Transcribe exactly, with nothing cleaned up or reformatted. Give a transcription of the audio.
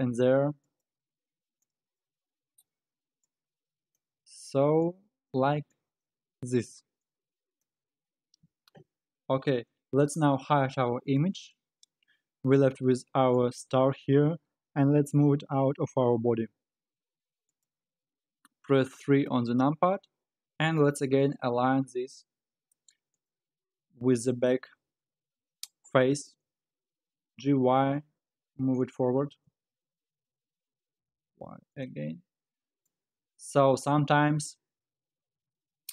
in there. So like this. Okay, let's now hide our image. We're left with our star here, and let's move it out of our body. Press three on the numpad, and let's again align this with the back face. G Y, move it forward. Y again. So sometimes